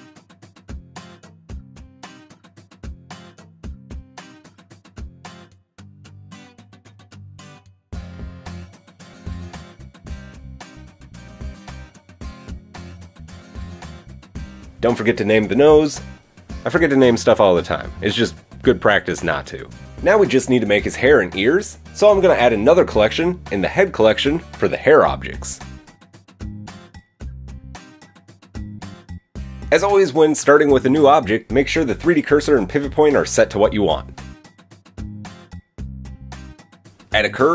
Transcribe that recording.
Don't forget to name the nose. I forget to name stuff all the time. It's just good practice not to. Now we just need to make his hair and ears, so I'm going to add another collection in the head collection for the hair objects. As always, when starting with a new object, make sure the 3D cursor and pivot point are set to what you want. Add a curve